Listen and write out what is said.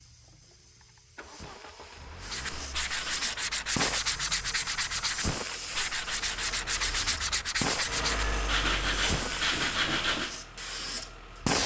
(no speech)